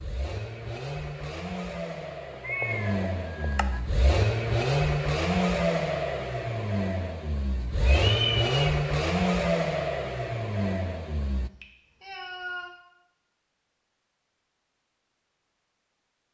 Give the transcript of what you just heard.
(no speech)